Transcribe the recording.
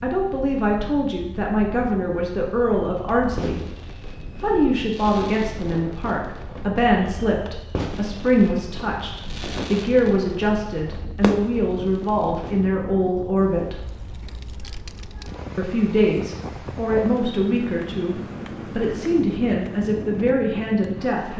I don't believe I told you that my governor was the Earl of Ardsley. Funny you should fall against him in the park. A band slipped, a spring was touched, the gear was adjusted, and the wheels revolved in their old orbit. For a few days, or at most a week or two, but it seemed to him as if the very hand of death